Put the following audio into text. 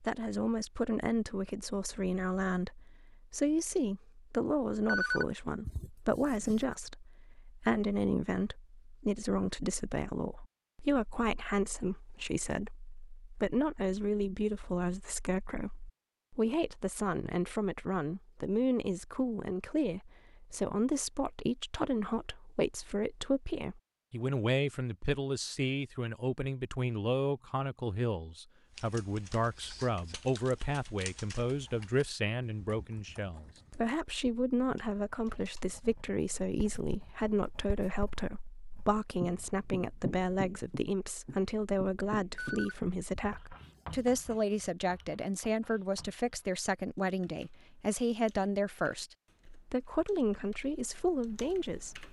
that has almost put an end to wicked sorcery in our land. So you see, the law is not a foolish one, but wise and just, and in any event, it is wrong to disobey our law. "You are quite handsome," she said, "but not as really beautiful as the Scarecrow. We hate the sun, and from it run. The moon is cool and clear, so on this spot each Tottenhot waits for it to appear." He went away from the pitiless sea through an opening between low conical hills, covered with dark scrub, over a pathway composed of drift sand and broken shells. Perhaps she would not have accomplished this victory so easily had not Toto helped her, barking and snapping at the bare legs of the imps until they were glad to flee from his attack. To this the ladies objected, and Sanford was to fix their second wedding day, as he had done their first. "The Quadling country is full of dangers,"